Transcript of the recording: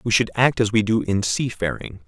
We should act as we do in seafaring.